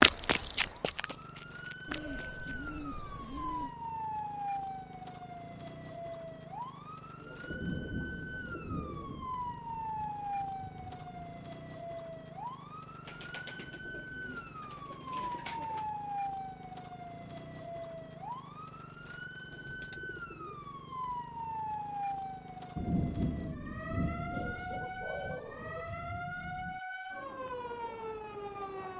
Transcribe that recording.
(no speech)